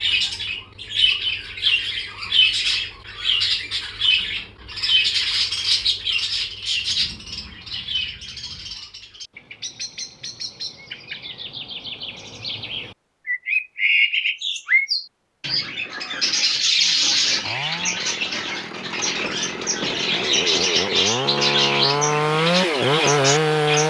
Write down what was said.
(no speech)